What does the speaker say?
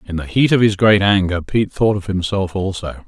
In the heat of his great anger, Pete thought of himself also.